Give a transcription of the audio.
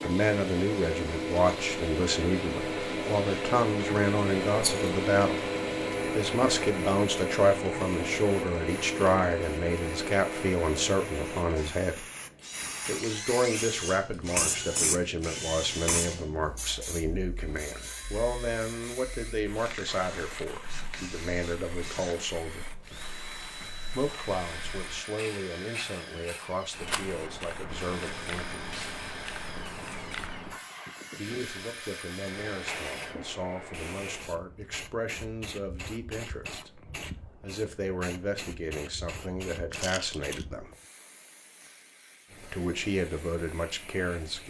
The men of the new regiment watched and listened eagerly, while their tongues ran on in gossip of the battle. His musket bounced a trifle from his shoulder at each stride and made his cap feel uncertain upon his head. It was during this rapid march that the regiment lost many of the marks of a new command. "Well then, what did they march us out here for?" he demanded of the tall soldier. Smoke clouds went slowly and insolently across the fields like observant anthems. The youth looked at the men nearest him and saw, for the most part, expressions of deep interest, as if they were investigating something that had fascinated them, to which he had devoted much care and skill.